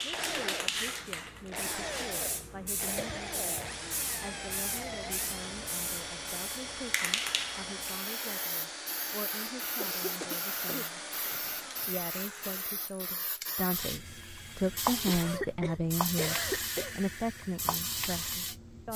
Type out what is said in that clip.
History of this ship may be secured by his immediate heir, as the levy will be found either at Balfour's prison, of his father's residence, or in his cabin under the sun. Yadi shrugged his shoulders. Dante took the hand of the Abbé in his and affectionately pressed it.